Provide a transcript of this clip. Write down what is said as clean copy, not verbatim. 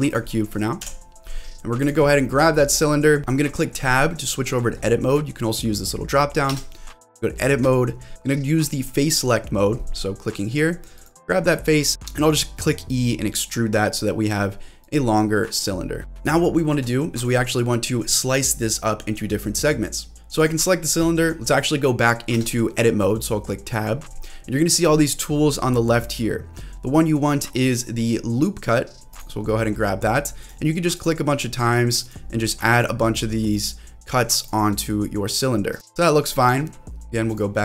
delete our cube for now. And we're gonna go ahead and grab that cylinder. I'm gonna click tab to switch over to edit mode. You can also use this little drop down. Go to edit mode. I'm gonna use the face select mode. So clicking here, grab that face, and I'll just click E and extrude that so that we have a longer cylinder. Now what we want to do is we actually want to slice this up into different segments. So I can select the cylinder. Let's actually go back into edit mode. So I'll click tab, and you're gonna see all these tools on the left here. The one you want is the loop cut. So we'll go ahead and grab that, and you can just click a bunch of times and just add a bunch of these cuts onto your cylinder. So that looks fine. Again, we'll go back